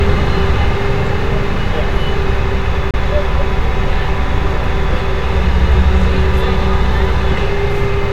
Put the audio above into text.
(no speech)